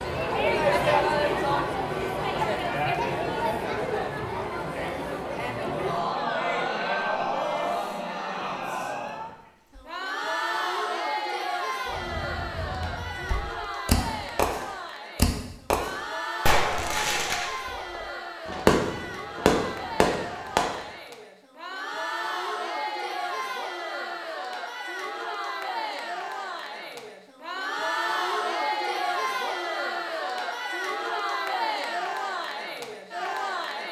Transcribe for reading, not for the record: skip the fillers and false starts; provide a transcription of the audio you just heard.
(no speech)